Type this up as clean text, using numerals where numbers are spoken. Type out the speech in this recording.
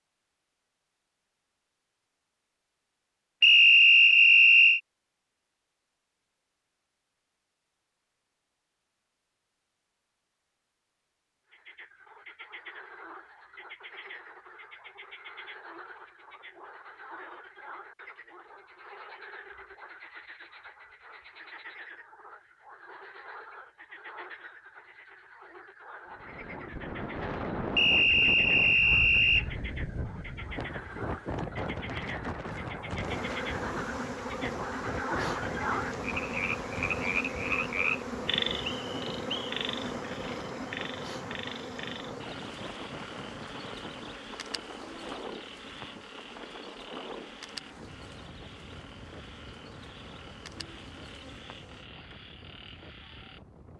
(no speech)